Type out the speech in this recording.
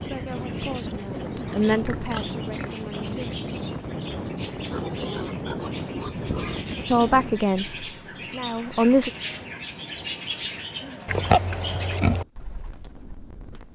Like, of course not. And then prepared to wreck the money too. Well, back again. Now, on this